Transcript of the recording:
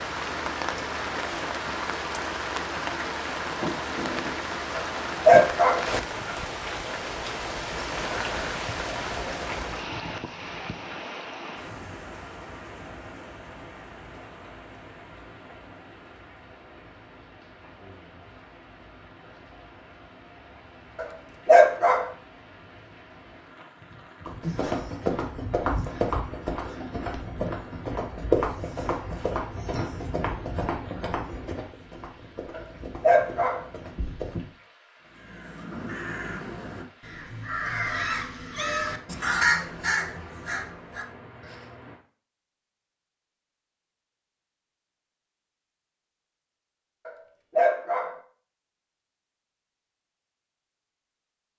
(no speech)